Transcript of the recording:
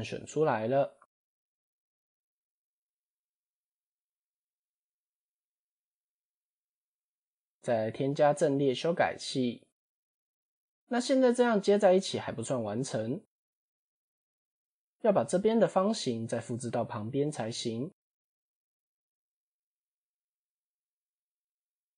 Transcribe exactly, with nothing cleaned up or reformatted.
选出来了。再来添加阵列修改器。那现在这样接在一起还不算完成，要把这边的方形再复制到旁边才行。